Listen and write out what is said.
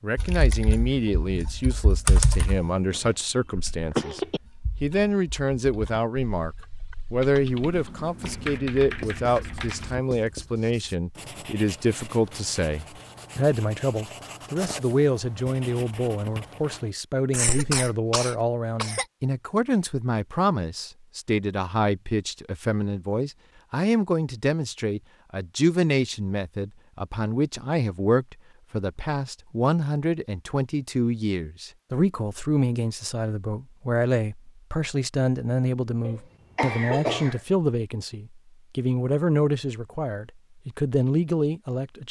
recognizing immediately its uselessness to him under such circumstances. He then returns it without remark. Whether he would have confiscated it without his timely explanation, it is difficult to say. Add to my trouble, the rest of the whales had joined the old bull and were hoarsely spouting and leaping out of the water all around me. In accordance with my promise, stated a high-pitched, effeminate voice, I am going to demonstrate a juvenation method upon which I have worked for the past 122 years. The recoil threw me against the side of the boat, where I lay, partially stunned and unable to move. With an action to fill the vacancy, giving whatever notice is required, it could then legally elect a